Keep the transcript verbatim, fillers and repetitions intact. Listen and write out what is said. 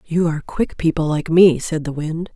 "You are quick people like me," said the wind.